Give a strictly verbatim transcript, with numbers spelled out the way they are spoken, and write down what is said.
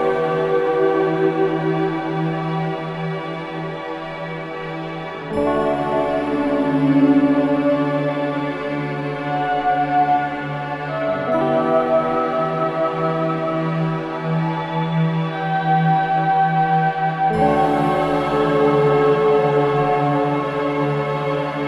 (no speech)